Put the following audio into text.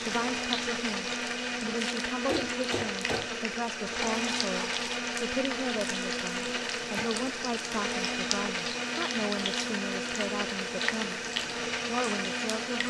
The vines kept her hand, and when she tumbled into the chair, her dress was torn and soiled, her pretty hair ribbon was gone, and her once-white stockings were grimy. Not knowing when the steamer was carried out into the channel, nor when the sails were